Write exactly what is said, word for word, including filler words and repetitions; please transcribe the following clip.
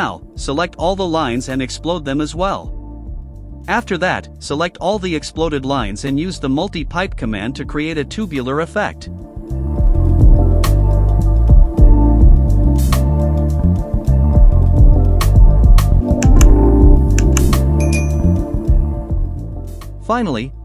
Now, select all the lines and explode them as well. After that, select all the exploded lines and use the multi-pipe command to create a tubular effect. Finally,